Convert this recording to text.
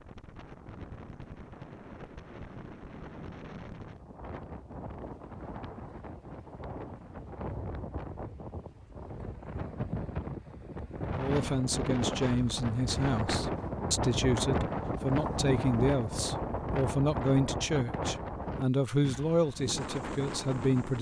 All offence against James and his house, instituted for not taking the oaths, or for not going to church, and of whose loyalty certificates had been produced.